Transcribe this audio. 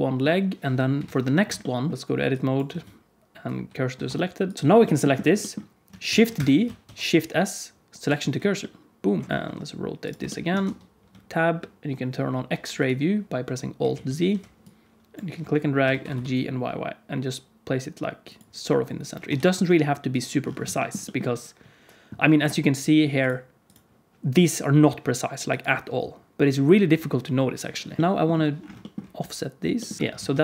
one leg, and then for the next one, let's go to edit mode and cursor to selected. So now we can select this, Shift D, Shift S, selection to cursor. Boom. And let's rotate this again. Tab, and you can turn on X-ray view by pressing Alt Z. And you can click and drag and G and YY and just place it like sort of in the center. It doesn't really have to be super precise because, I mean, as you can see here, these are not precise like at all, but it's really difficult to notice actually. Now I want to offset these. Yeah, so